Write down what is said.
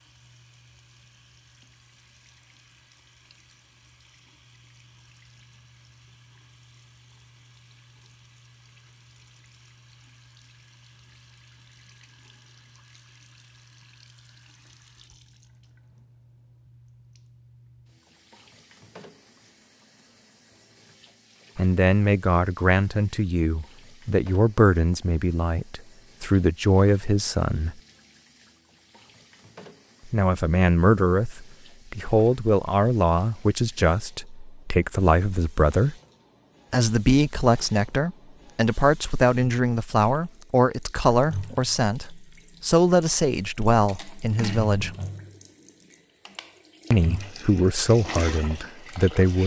And then may God grant unto you that your burdens may be light, through the joy of his Son. Now if a man murdereth, behold, will our law, which is just, take the life of his brother? As the bee collects nectar, and departs without injuring the flower, or its color or scent, so let a sage dwell in his village. Many who were so hardened that they would